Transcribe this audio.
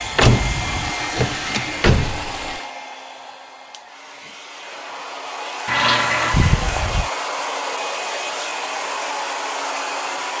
(no speech)